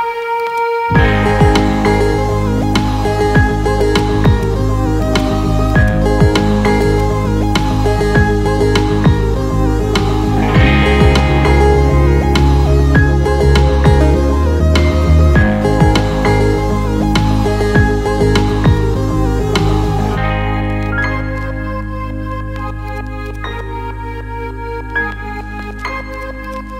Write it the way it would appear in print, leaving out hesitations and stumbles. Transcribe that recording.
(no speech)